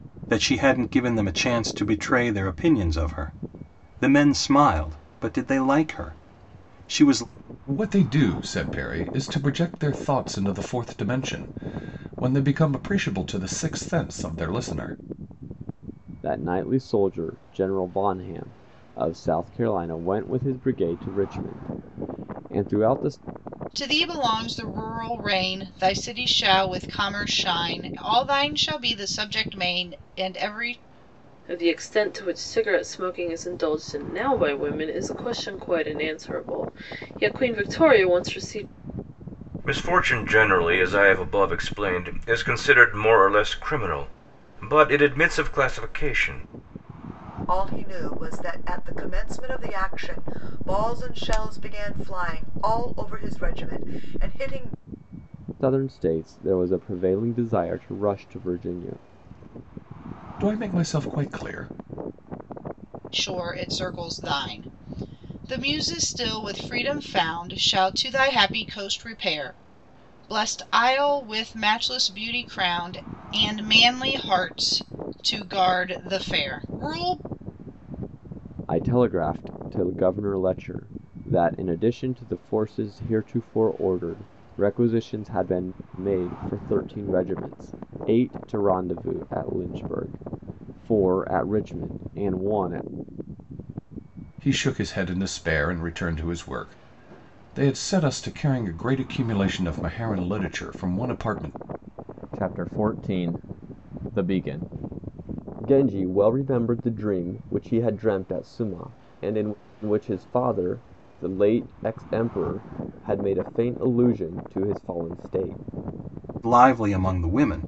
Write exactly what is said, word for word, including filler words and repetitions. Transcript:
that she hadn't given them a chance to betray their opinions of her. The men smiled, but did they like her? She was... What they do, said Perry, is to project their thoughts into the fourth dimension, when they become appreciable to the sixth sense of their listener. That knightly soldier, General Bonham, of South Carolina, went with his brigade to Richmond, and throughout the... To thee belongs the rural reign, thy city shall with commerce shine, all thine shall be the subject main, and every... The extent to which cigarette smoking is indulged in now by women is a question quite unanswerable, yet Queen Victoria once received... Misfortune generally, as I have above explained, is considered more or less criminal, but it admits of classification. All he knew was that at the commencement of the action, balls and shells began flying all over his regiment and hitting... Southern states, there was a prevailing desire to rush to Virginia. Do I make myself quite clear? Sure, it circles thine. The Muses still with freedom found shall to thy happy coast repair, blessed isle with matchless beauty crowned, and manly hearts to guard the fair. Rule. I telegraphed to Governor Letcher that in addition to the forces heretofore ordered, requisitions had been made for thirteen regiments, eight to rendezvous at Lynchburg, four at Richmond, and one at... He shook his head in despair and returned to his work. They had set us to carrying a great accumulation of Maharan literature from one apartment. Chapter fourteen. The Beacon. Genji well remembered the dream which he had dreamt at Suma, and in which his father, the late ex-emperor, had made a faint allusion to his fallen state. Lively among the women,